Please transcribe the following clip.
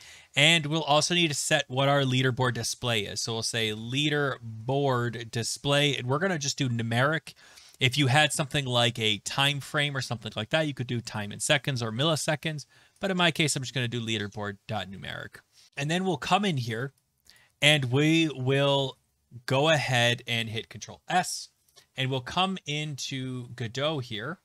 And we'll also need to set what our leaderboard display is. So we'll say leaderboard display, and we're going to just do numeric. If you had something like a time frame or something like that, you could do time in seconds or milliseconds. But in my case, I'm just going to do leaderboard.numeric. And then we'll come in here and we will go ahead and hit Control S. And we'll come into Godot here.